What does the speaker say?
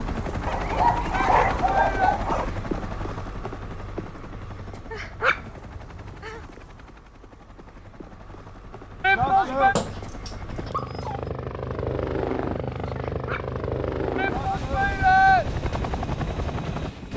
(no speech)